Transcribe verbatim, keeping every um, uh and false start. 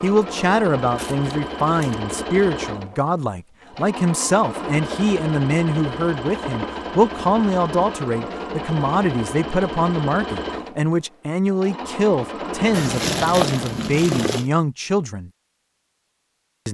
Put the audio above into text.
He will chatter about things refined and spiritual and godlike, like himself, and he and the men who herd with him will calmly adulterate the commodities they put upon the market, and which annually kill tens of thousands of babies and young children.